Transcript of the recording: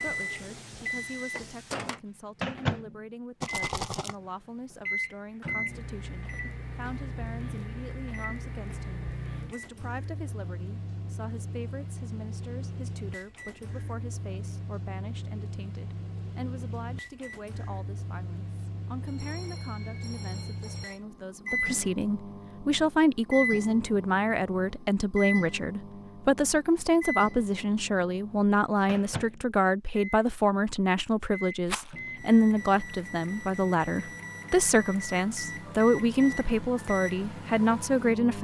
But Richard, because he was detected in consulting and deliberating with the judges on the lawfulness of restoring the Constitution, found his barons immediately in arms against him, was deprived of his liberty, saw his favorites, his ministers, his tutor, butchered before his face, or banished and detainted, and was obliged to give way to all this violence. On comparing the conduct and events of this reign with those of the preceding, we shall find equal reason to admire Edward and to blame Richard. But the circumstance of opposition surely will not lie in the strict regard paid by the former to national privileges, and the neglect of them by the latter. This circumstance, though it weakened the papal authority, had not so great an effect